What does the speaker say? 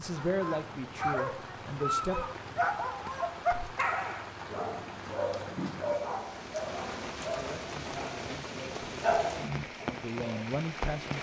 This is very likely true, and the directing path eventually takes precedence of the lane, running past